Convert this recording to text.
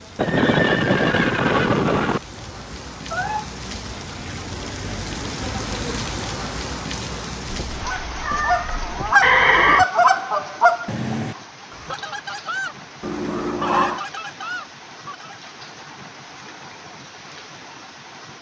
(no speech)